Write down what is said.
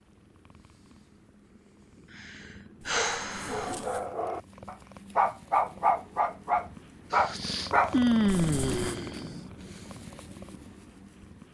(no speech)